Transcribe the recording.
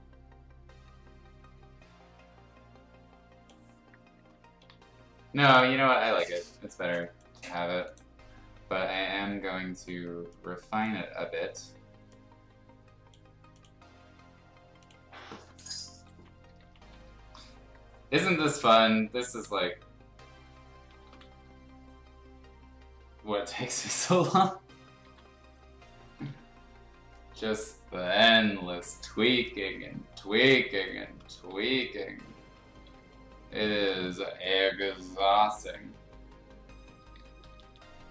No, you know what? I like it. It's better to have it. But I am going to refine it a bit. Isn't this fun? This is like what takes me so long. Just the endless tweaking and tweaking and tweaking. It is exhausting.